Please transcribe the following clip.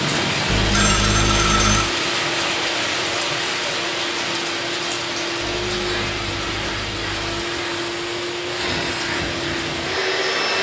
(no speech)